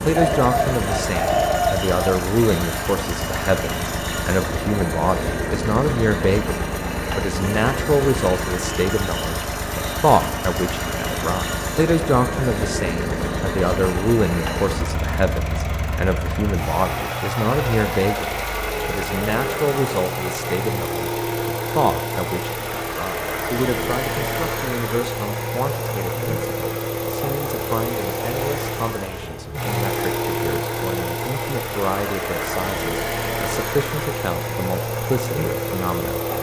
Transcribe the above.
Plato's doctrine of the same, and the other ruling the courses of the heavens and of the human body, is not a mere vagary, but is a natural result of the state of knowledge of thought at which he had arrived. Plato's doctrine of the same, and the other ruling the courses of the heavens and of the human body, is not a mere vagary, but is a natural result of the state of knowledge of thought at which he had arrived. He would have tried to construct the universe on a quantitative principle, seeming to find in endless combinations of geometric figures or in an infinite variety of their sizes a sufficient account of the multiplicity of phenomena.